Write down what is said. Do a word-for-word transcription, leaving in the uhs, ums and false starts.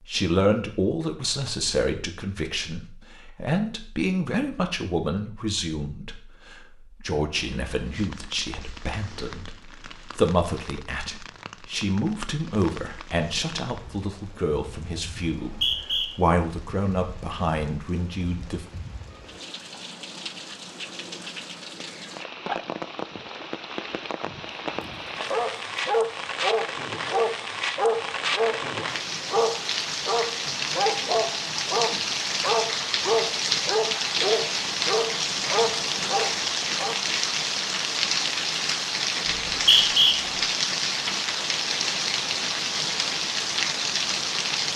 She learned all that was necessary to conviction, and, being very much a woman, resumed. Georgie never knew that she had abandoned the motherly attitude. She moved him over and shut out the little girl from his view, while the grown-up behind renewed the